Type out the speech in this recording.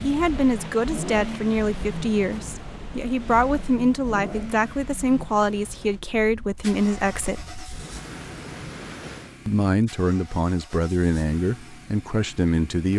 He had been as good as dead for nearly 50 years, yet he brought with him into life exactly the same qualities he had carried with him in his exit. Mine turned upon his brother in anger and crushed him into the earth.